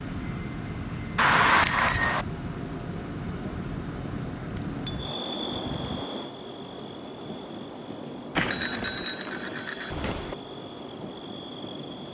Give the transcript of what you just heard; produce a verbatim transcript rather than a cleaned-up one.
(no speech)